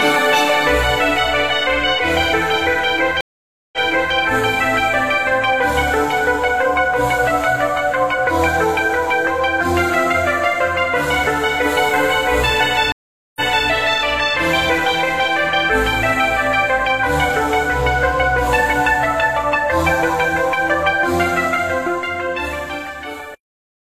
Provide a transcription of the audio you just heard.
(no speech)